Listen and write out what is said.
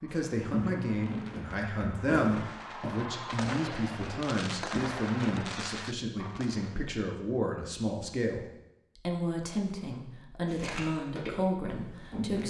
because they hunt my game and I hunt them, which in these peaceful times is for me a sufficiently pleasing picture of war on a small scale. And were attempting, under the command of Colgrin, to